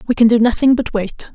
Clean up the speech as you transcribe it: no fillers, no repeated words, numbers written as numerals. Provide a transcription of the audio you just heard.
We can do nothing but wait.